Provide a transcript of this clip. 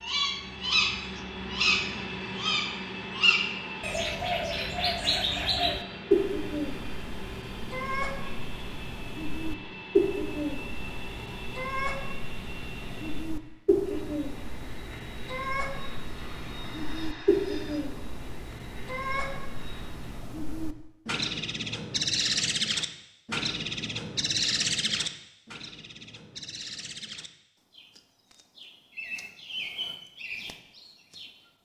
(no speech)